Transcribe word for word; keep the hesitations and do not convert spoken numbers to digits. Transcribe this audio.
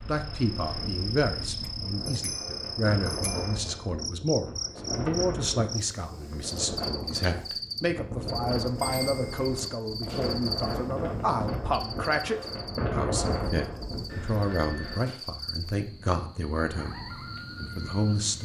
black teapot being very small and easily ran over while Missus Cornet was moralizing, and the warder slightly scowled at Missus Cornet's head. Make up the fires and buy another coal scuttle before you've got another. I'll pop Cratchit. Parson did, draw around the bright fire and thank God they weren't home, and for the homeless